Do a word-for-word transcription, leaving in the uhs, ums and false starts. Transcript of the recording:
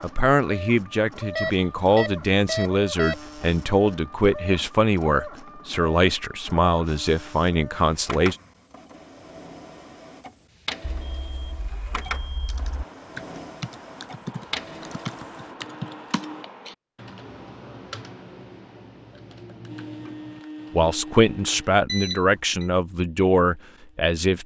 Apparently he objected to being called a dancing lizard and told to quit his funny work. Sir Leicester smiled as if finding consolation. Whilst Quentin spat in the direction of the door as if